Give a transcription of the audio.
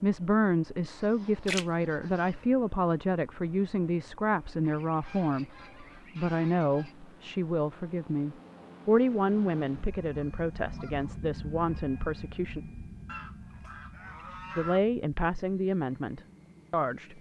Miss Burns is so gifted a writer that I feel apologetic for using these scraps in their raw form, but I know she will forgive me. 41 women picketed in protest against this wanton persecution. Delay in passing the amendment. Charged